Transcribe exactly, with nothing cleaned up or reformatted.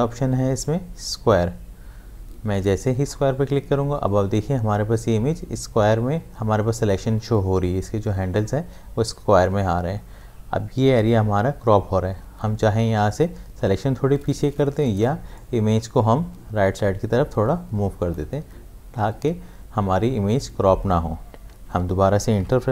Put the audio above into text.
Option है इसमें square. मैं जैसे ही स्क्वायर पर क्लिक करूँगा अब आप देखिए हमारे पास ये इमेज स्क्वायर में हमारे पास सिलेक्शन शो हो रही है। इसके जो हैंडल्स हैं वो स्क्वायर में आ रहे हैं। अब ये एरिया हमारा क्रॉप हो रहा है। हम चाहें यहाँ से सिलेक्शन थोड़ी पीछे कर दें या इमेज को हम राइट साइड की तरफ थोड़ा मूव कर देते हैं ताकि हमारी इमेज क्रॉप ना हो। हम दोबारा से इंटर